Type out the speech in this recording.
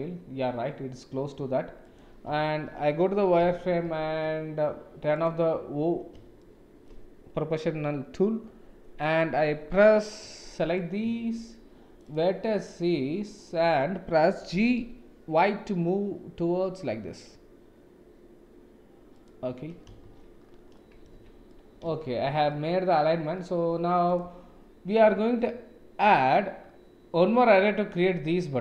Yeah, right, it's close to that. And I go to the wireframe and turn off the O proportional tool, and I select these vertices and press Y to move towards like this. Okay, I have made the alignment. So now we are going to add one more array to create these buttons.